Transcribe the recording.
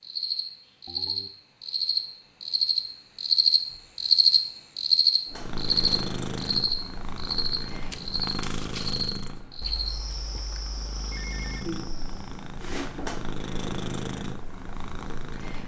(no speech)